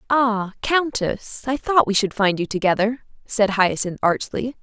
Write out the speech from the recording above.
"Ah, Countess, I thought we should find you together," said Hyacinth archly.